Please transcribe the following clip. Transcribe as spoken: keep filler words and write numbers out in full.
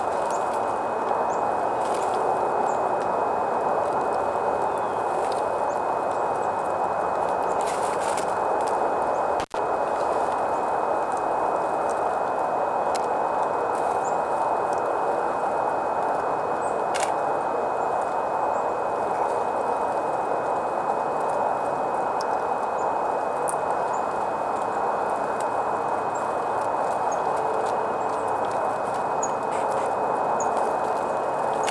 (no speech)